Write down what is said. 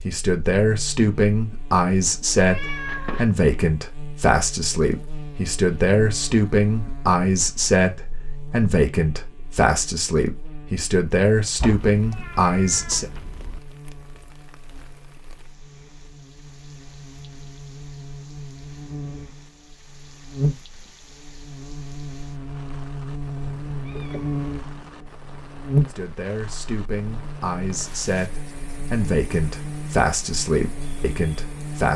He stood there, stooping, eyes set and vacant, fast asleep. He stood there, stooping, eyes set and vacant, fast asleep. He stood there, stooping, eyes set. Stood there, stooping, eyes set and vacant, fast asleep. Vacant, fast.